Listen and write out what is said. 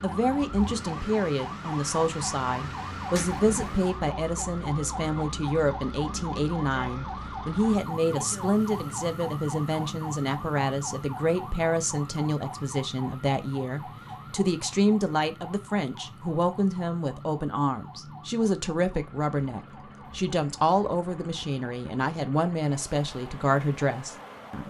A very interesting period on the social side was the visit paid by Edison and his family to Europe in 1889, when he had made a splendid exhibit of his inventions and apparatus at the great Paris Centennial Exposition of that year, to the extreme delight of the French, who welcomed him with open arms. She was a terrific rubberneck. She jumped all over the machinery, and I had one man especially to guard her dress.